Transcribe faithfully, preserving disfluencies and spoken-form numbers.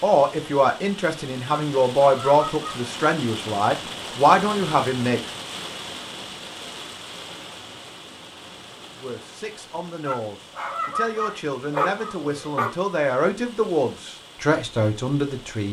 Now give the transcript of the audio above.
Or if you are interested in having your boy brought up to the strenuous life, why don't you have him nicked? Worth six on the nose. To tell your children never to whistle until they are out of the woods. Stretched out under the tree.